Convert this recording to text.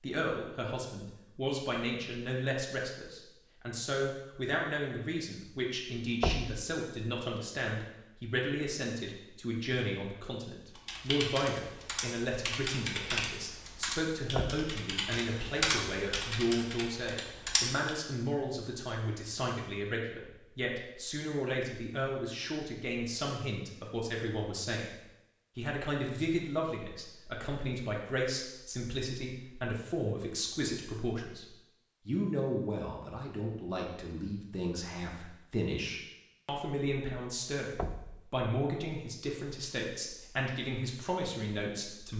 The earl, her husband, was by nature no less restless, and so, without knowing the reason, which indeed she herself did not understand, he readily assented to a journey on the Continent. Lord Byron, in a letter written to the Countess, spoke to her openly and in a playful way of "your Dorset." The manners and morals of the time were decidedly irregular, yet sooner or later the earl was sure to gain some hint of what everyone was saying. He had a kind of vivid loveliness, accompanied by grace, simplicity, and a form of exquisite proportions. "You know well that I don't like to leave things half-finished." £500,000 sterling, by mortgaging his different estates, and giving his promissory notes to